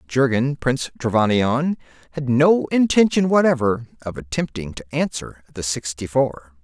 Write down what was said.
Jurgen, Prince Trevannion, had no intention whatever of attempting to answer the 64.